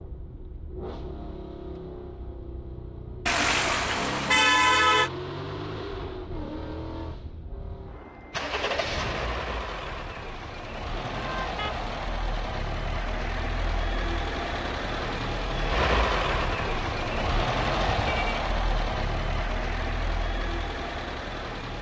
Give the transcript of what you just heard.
(no speech)